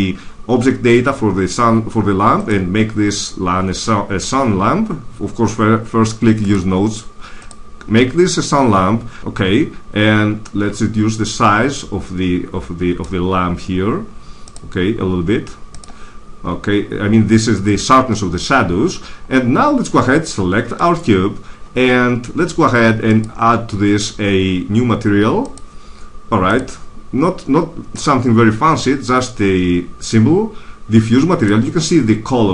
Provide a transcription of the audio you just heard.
object data for the lamp and make this LAN a sun lamp. Of course, first click use nodes. Make this a sun lamp, okay, and let's reduce the size of the lamp here, okay, a little bit. Okay, I mean this is the sharpness of the shadows. And now let's go ahead, select our cube, and let's go ahead and add to this a new material. All right, not something very fancy, just a simple diffuse material. You can see the color